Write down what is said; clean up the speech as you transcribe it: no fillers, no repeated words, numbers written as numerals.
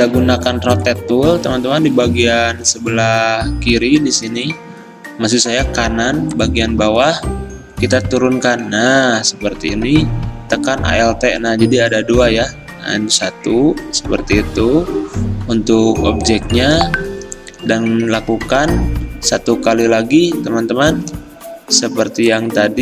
Kita gunakan rotate tool, teman-teman. Di bagian sebelah kiri di sini, maksud saya kanan, bagian bawah kita turunkan. Nah, seperti ini. Tekan Alt. Nah, jadi ada dua ya. Nah, satu seperti itu untuk objeknya, dan lakukan satu kali lagi, teman-teman, seperti yang tadi.